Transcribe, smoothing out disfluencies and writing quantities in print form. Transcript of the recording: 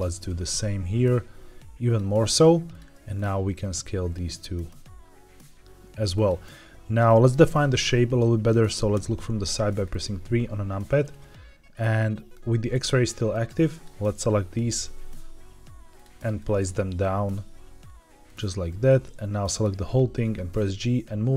Let's do the same here, even more so. And now we can scale these two as well. Now let's define the shape a little bit better. So let's look from the side by pressing 3 on a numpad. And with the X-ray still active, let's select these and place them down just like that. And now select the whole thing and press G and move